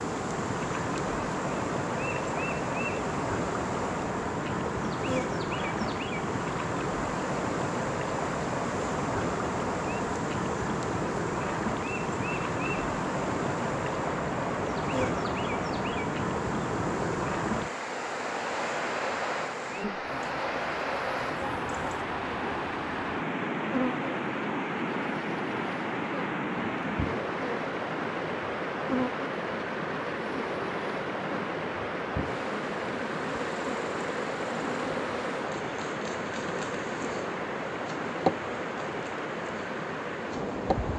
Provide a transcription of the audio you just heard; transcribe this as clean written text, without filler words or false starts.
(no speech)